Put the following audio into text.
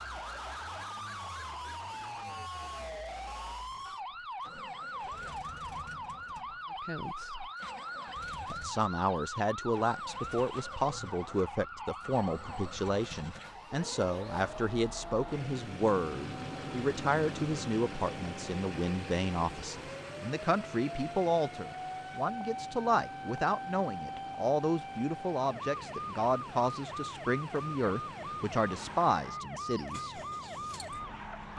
But some hours had to elapse before it was possible to effect the formal capitulation, and so, after he had spoken his word, he retired to his new apartments in the Windbane office. In the country, people alter. One gets to like, without knowing it, all those beautiful objects that God causes to spring from the earth, which are despised in cities.